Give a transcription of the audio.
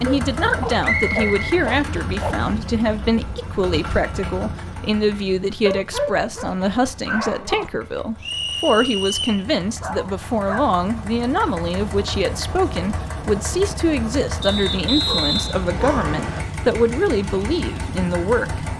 and he did not doubt that he would hereafter be found to have been equally practical in the view that he had expressed on the hustings at Tankerville, for he was convinced that before long the anomaly of which he had spoken would cease to exist under the influence of a government that would really believe in the work